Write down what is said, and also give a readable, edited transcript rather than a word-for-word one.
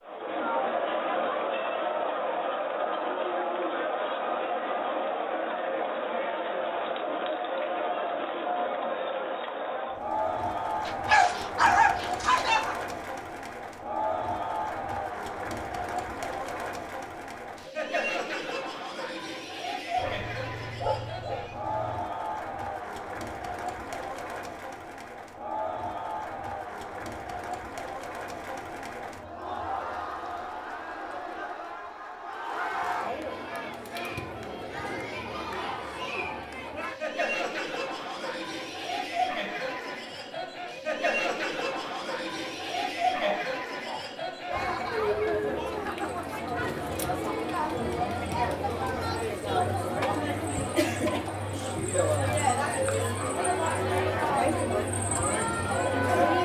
(no speech)